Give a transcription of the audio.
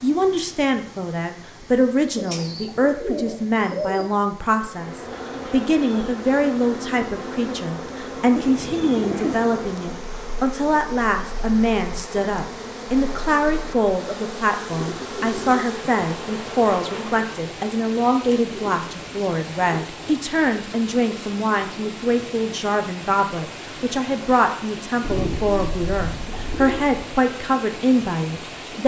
You understand, Clodagh, that originally the earth produced men by a long process, beginning with a very low type of creature, and continually developing it, until at last a man stood up. In the claret gold of the platform I saw her fen and corals reflected as an elongated blotch of florid red. He turned and drank some wine from the great gold jarvan goblet which I had brought from the temple of Boro Budor, her head quite covered in by it.